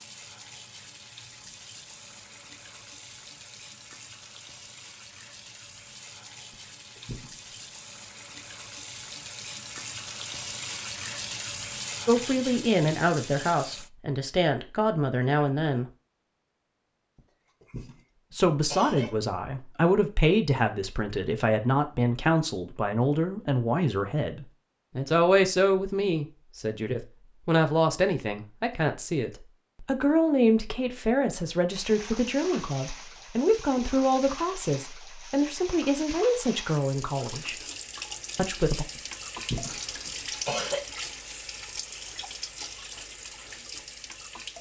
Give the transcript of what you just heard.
Go freely in and out of their house, and to stand godmother now and then. So besotted was I would have paid to have this printed if I had not been counselled by an older and wiser head. "It's always so with me," said Judith. "When I've lost anything, I can't see it." "A girl named Kate Ferris has registered for the German Club, and we've gone through all the classes, and there simply isn't any such girl in college."